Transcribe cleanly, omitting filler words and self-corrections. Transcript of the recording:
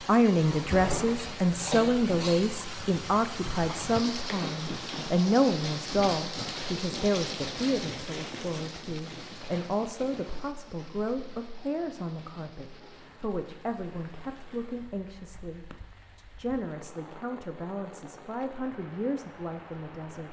ironing the dresses and sewing the lace occupied some time, and no one was dull, because there was the theater to look forward to, and also the possible growth of hairs on the carpet, for which everyone kept looking anxiously. Generously counterbalances 500 years of life in the desert.